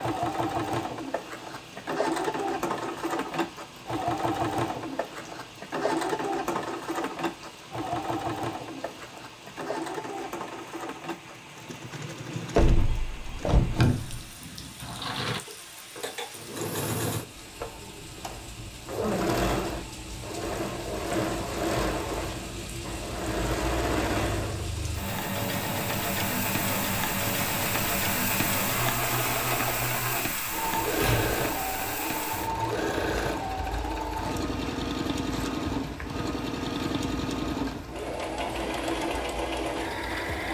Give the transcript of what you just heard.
(no speech)